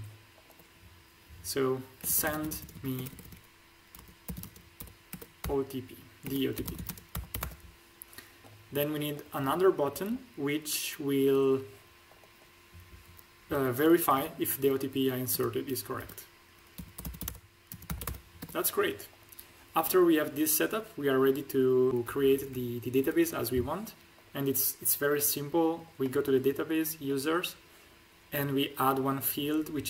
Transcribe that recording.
So send me OTP, the OTP. Then we need another button which will verify if the OTP I inserted is correct. That's great. After we have this setup, we are ready to create the database as we want. And it's very simple. We go to the database, users, and we add one field, which